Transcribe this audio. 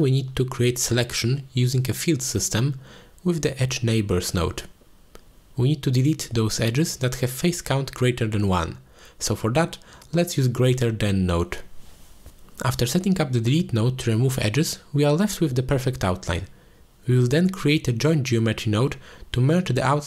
we need to create selection using a field system with the edge neighbors node. We need to delete those edges that have face count greater than 1, so for that let's use greater than node. After setting up the delete node to remove edges, we are left with the perfect outline. We will then create a joint geometry node to merge the outside